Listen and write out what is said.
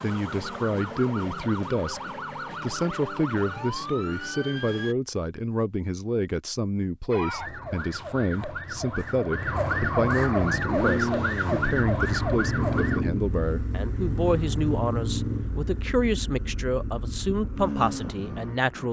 Then you descry dimly through the dusk the central figure of this story sitting by the roadside and rubbing his leg at some new place, and his friend, sympathetic, but by no means depressed, repairing the displacement of the handlebar. And who bore his new honours with a curious mixture of assumed pomposity and natural